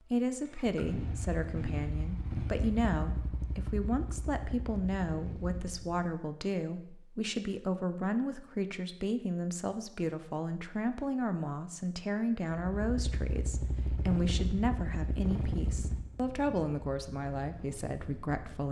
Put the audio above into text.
"It is a pity," said her companion, "but you know, if we once let people know what this water will do, we should be overrun with creatures bathing themselves beautiful and trampling our moss and tearing down our rose trees, and we should never have any peace." "Full of trouble in the course of my life," he said regretfully.